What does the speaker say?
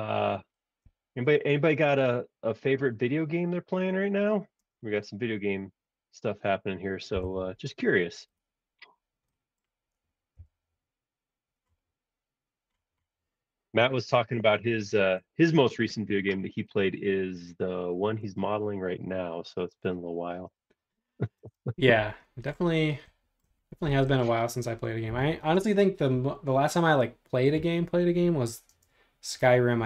Anybody got a favorite video game they're playing right now? We got some video game stuff happening here, so just curious. Matt was talking about his most recent video game that he played is the one he's modeling right now, so it's been a little while. Yeah, definitely has been a while since I played a game. I honestly think the last time I played a game was Skyrim.